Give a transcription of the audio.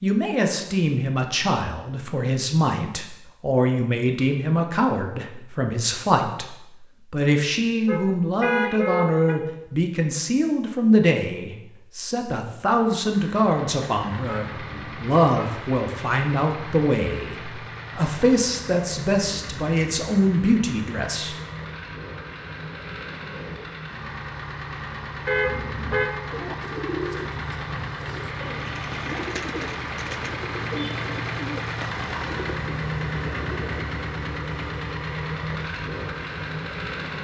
You may esteem him a child for his might, Or you may deem him a coward from his flight; But if she whom love doth honour be concealed from the day, Set 1,000 guards upon her, love will find out the way. A face that's best by its own beauty dressed.